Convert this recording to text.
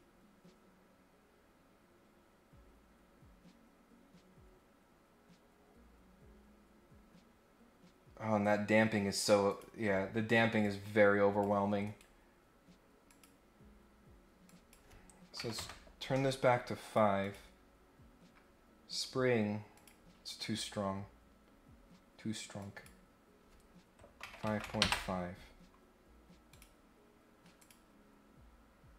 Oh, and that damping is so... Yeah, the damping is very overwhelming. So let's turn this back to 5. Spring, it's too strong. Too strong. 5.5.